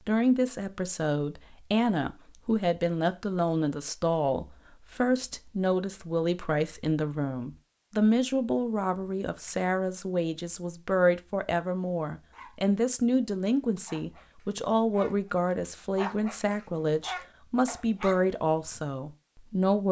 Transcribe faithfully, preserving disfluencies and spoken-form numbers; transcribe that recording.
During this episode, Anna, who had been left alone in the stall, first noticed Willie Price in the room. The miserable robbery of Sarah's wages was buried forevermore, and this new delinquency, which all would regard as flagrant sacrilege, must be buried also. No